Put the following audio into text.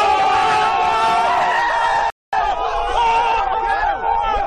(no speech)